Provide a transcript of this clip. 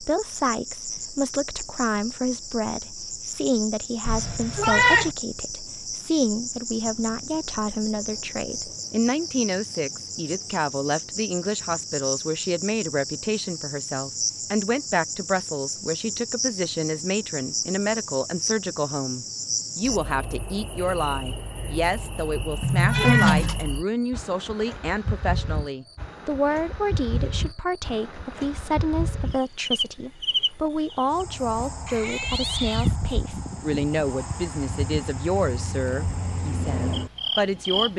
Bill Sikes must look to crime for his bread, seeing that he has been so educated, seeing that we have not yet taught him another trade. In 1906, Edith Cavell left the English hospitals where she had made a reputation for herself and went back to Brussels, where she took a position as matron in a medical and surgical home. You will have to eat your lie. Yes, though it will smash your life and ruin you socially and professionally. The word or deed should partake of the suddenness of electricity, but we all drawl through it at a snail's pace. Really know what business it is of yours, sir, he said. But it's your business.